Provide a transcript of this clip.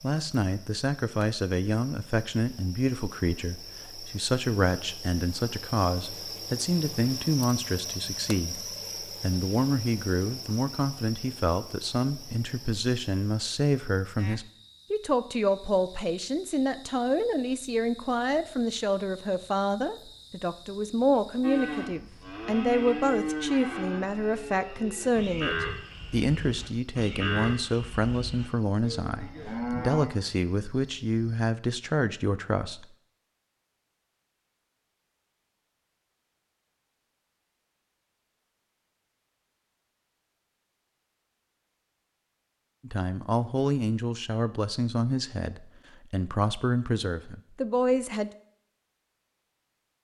Last night, the sacrifice of a young, affectionate, and beautiful creature to such a wretch and in such a cause had seemed a thing too monstrous to succeed, and the warmer he grew, the more confident he felt that some interposition must save her from his... You talk to your poor patients in that tone? Alicia inquired from the shoulder of her father. The doctor was more communicative, and they were both cheerfully matter-of-fact concerning it. The interest you take in one so friendless and forlorn as I, the delicacy with which you have discharged your trust. Meantime, all holy angels shower blessings on his head, and prosper and preserve him. The boys had